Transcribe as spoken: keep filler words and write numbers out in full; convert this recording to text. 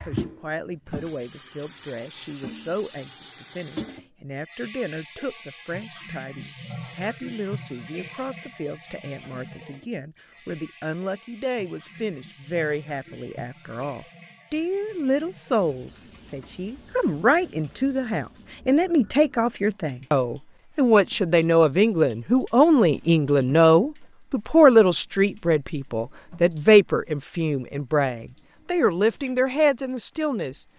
So she quietly put away the silk dress she was so anxious to finish, and after dinner took the fresh, tidy, happy little Susie across the fields to Aunt Martha's again, where the unlucky day was finished very happily after all. "Dear little souls," said she, "come right into the house, and let me take off your things." "Oh, and what should they know of England, who only England know? The poor little street-bred people that vapor and fume and brag. They are lifting their heads in the stillness,